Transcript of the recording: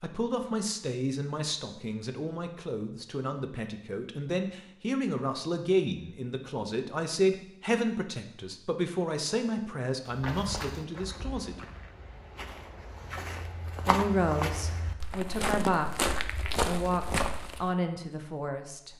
I pulled off my stays and my stockings and all my clothes to an under-petticoat, and then, hearing a rustle again in the closet, I said, "Heaven protect us, but before I say my prayers, I must look into this closet." Then we rose, we took our bath, and walked on into the forest.